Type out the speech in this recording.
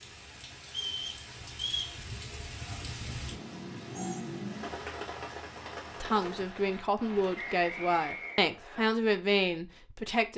Tongues of green cottonwood gave way. Pounds of ravine protected